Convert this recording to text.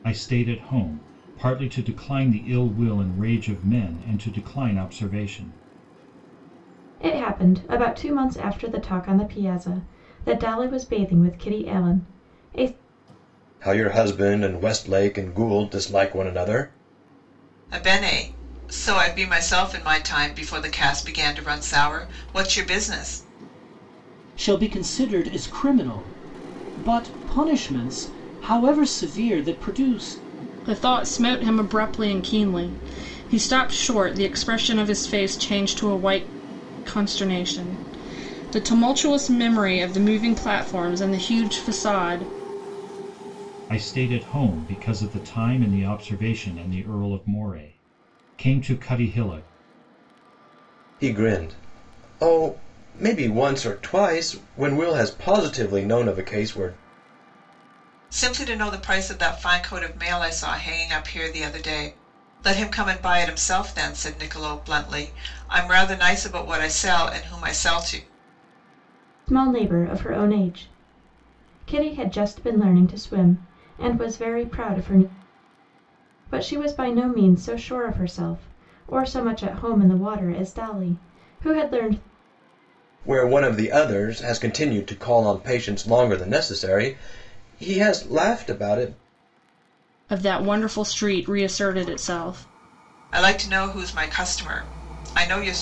I stayed at home, partly to decline the ill will and rage of men, and to decline observation. It happened, about 2 months after the talk on the piazza, that Dolly was bathing with Kitty Allen. How your husband and Westlake and Gould dislike one another? Bene. So I'd be myself in my time before the cast began to run sour. What's your business? Shall be considered as criminal, but punishments, however severe, that produce... The thought smote him abruptly and keenly. He stopped short, the expression of his face changed to a white consternation. The tumultuous memory of the moving platforms and the huge facade. I stayed at home because of the time and the observation, and the Earl of Moray came to Cuttyhillock. He grinned. Oh, maybe once or twice, when Will has positively known of a case where... Simply to know the price of that fine coat of mail I saw hanging up here the other day. Let him come and buy it himself then, said Niccolo bluntly. I'm rather nice about what I sell and whom I sell to. Small neighbor of her own age. Kitty had just been learning to swim, and was very proud of her. But she was by no means so sure of herself, or so much at home in the water as Dolly, who had learned... Where one of the others has continued to call on patience longer than necessary, he has laughed about it. Of that wonderful street reasserted itself. I like to know who's my customer. I know you're